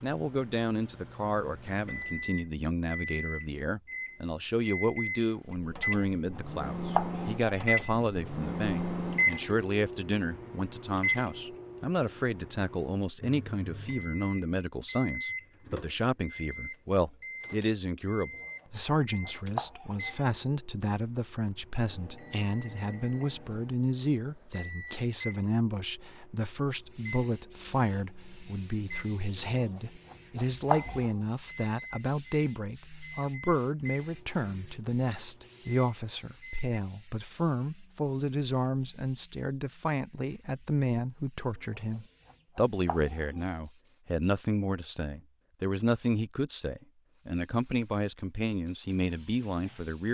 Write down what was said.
Now we'll go down into the car or cabin, continued the young navigator of the air, and I'll show you what we do when we're touring amid the clouds. He got a half holiday from the bank, and shortly after dinner went to Tom's house. I'm not afraid to tackle almost any kind of fever known to medical science, but the shopping fever, well, it is incurable. The sergeant's wrist was fastened to that of the French peasant, and it had been whispered in his ear that in case of an ambush, the first bullet fired would be through his head. It is likely enough that about daybreak our bird may return to the nest. The officer, pale but firm, folded his arms and stared defiantly at the man who tortured him. Doubly red-haired now, had nothing more to say. There was nothing he could say, and accompanied by his companions, he made a beeline for the rear